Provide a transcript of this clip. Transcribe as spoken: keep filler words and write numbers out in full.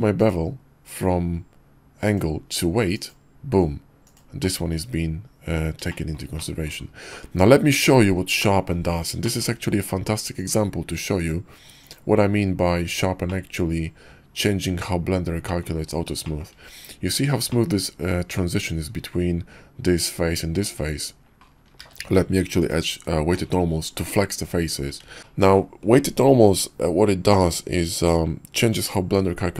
my bevel from angle to weight, boom, and this one is being uh, taken into consideration. Now let me show you what sharpen does, and this is actually a fantastic example to show you what I mean by sharpen actually changing how Blender calculates auto smooth. You see how smooth this uh, transition is between this face and this face. Let me actually edge uh, weighted normals to flex the faces. Now weighted normals, uh, what it does is um, changes how Blender calculates